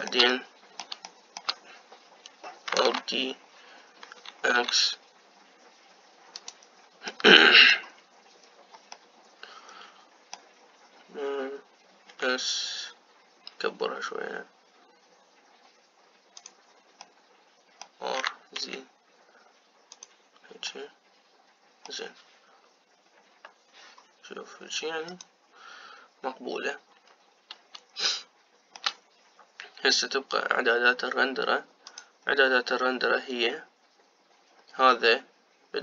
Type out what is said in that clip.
بعدين أودي X بس كبرها شوية R Z هيجي زين. شوف هالشي يعني مقبولة. هسه تبقى إعدادات الرندرة. إعدادات الرندرة هي هذا